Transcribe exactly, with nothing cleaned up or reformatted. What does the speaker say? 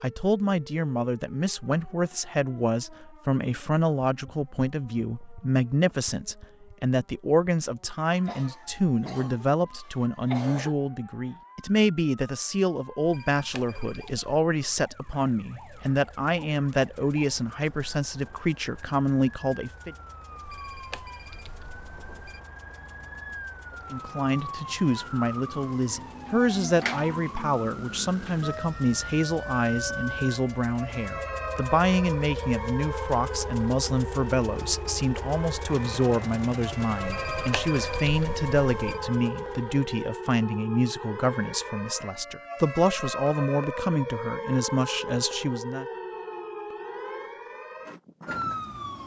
I told my dear mother that Miss Wentworth's head was, from a phrenological point of view, magnificent, and that the organs of time and tune were developed to an unusual degree. It may be that the seal of old bachelorhood is already set upon me, and that I am that odious and hypersensitive creature commonly called a fit, inclined to choose for my little Lizzie. Hers is that ivory pallor which sometimes accompanies hazel eyes and hazel brown hair. The buying and making of new frocks and muslin furbelows seemed almost to absorb my mother's mind, and she was fain to delegate to me the duty of finding a musical governess for Miss Lester. The blush was all the more becoming to her, inasmuch as she was not